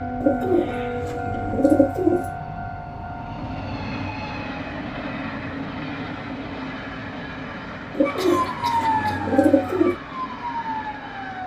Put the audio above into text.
(no speech)